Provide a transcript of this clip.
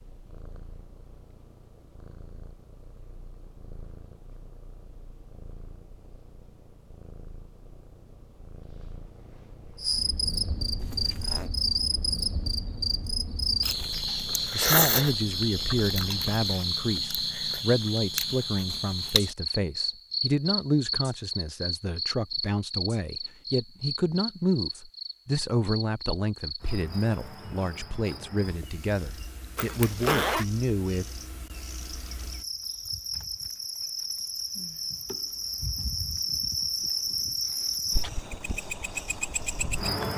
Small images reappeared and the babble increased, red lights flickering from face to face. He did not lose consciousness as the truck bounced away, yet he could not move. This overlapped a length of pitted metal, large plates riveted together. It would work, he knew, if...